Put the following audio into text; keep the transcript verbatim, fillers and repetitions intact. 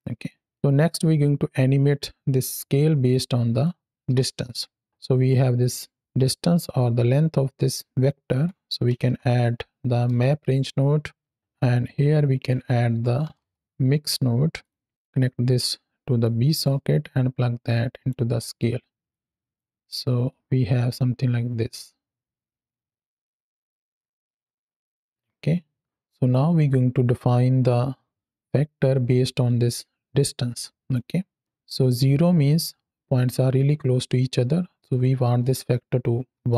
Okay, so next we're going to animate this scale based on the distance. So we have this distance or the length of this vector, so we can add the map range node, and here we can add the mix node, connect this to the B socket and plug that into the scale. So we have something like this. Okay, so now we're going to define the vector based on this distance. Okay, so zero means points are really close to each other, so we want this vector to one.